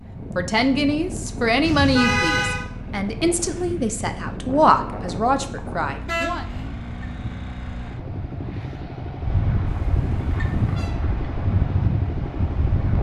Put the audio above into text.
For 10 guineas, for any money you please. And instantly they set out to walk as Rochford cried, 1.